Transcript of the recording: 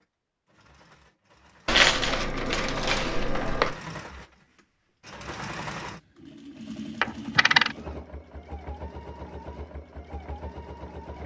(no speech)